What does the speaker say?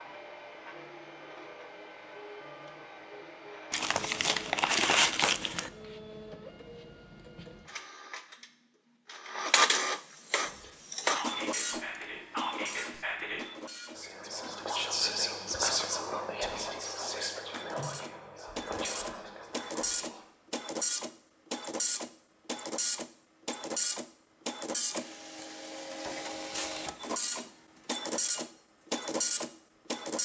(no speech)